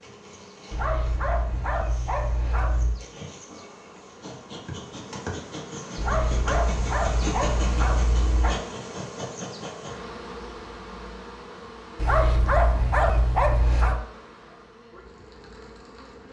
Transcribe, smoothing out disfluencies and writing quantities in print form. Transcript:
(no speech)